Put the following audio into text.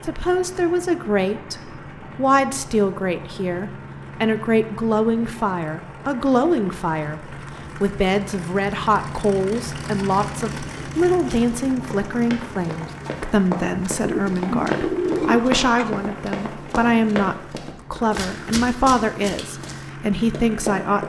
Suppose there was a great, wide steel grate here, and a great glowing fire, with beds of red-hot coals and lots of little dancing, flickering flames. Them then, said Ermengarde. I wish I wanted them, but I am not clever, and my father is, and he thinks I ought